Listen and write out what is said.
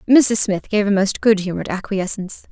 Mrs. Smith gave a most good-humored acquiescence.